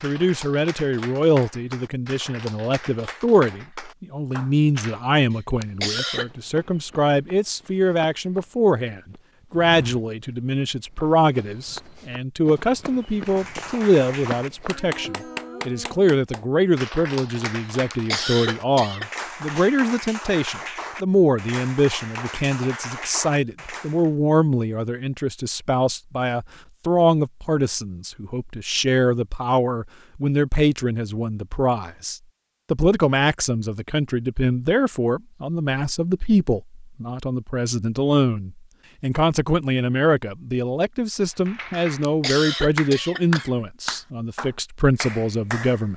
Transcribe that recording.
To reduce hereditary royalty to the condition of an elective authority, the only means that I am acquainted with are to circumscribe its sphere of action beforehand, gradually to diminish its prerogatives, and to accustom the people to live without its protection. It is clear that the greater the privileges of the executive authority are, the greater is the temptation, the more the ambition of the candidates is excited, the more warmly are their interests espoused by a throng of partisans who hope to share the power when their patron has won the prize. The political maxims of the country depend, therefore, on the mass of the people, not on the president alone. And consequently, in America, the elective system has no very prejudicial influence on the fixed principles of the government.